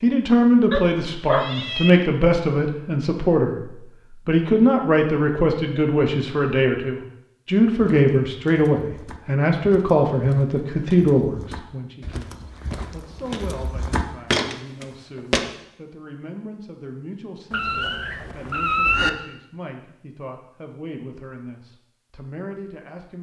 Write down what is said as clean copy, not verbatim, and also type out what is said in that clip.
He determined to play the Spartan, to make the best of it and support her. But he could not write the requested good wishes for a day or two. Jude forgave her straight away, and asked her to call for him at the cathedral works when she came. But so well by this time did he know Sue, that the remembrance of their mutual sensibility at initial closings might, he thought, have weighed with her in this. Temerity to ask him